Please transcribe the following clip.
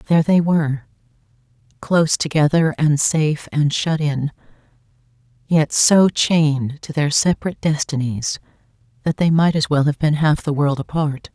There they were, close together and safe and shut in, yet so chained to their separate destinies that they might as well have been half the world apart.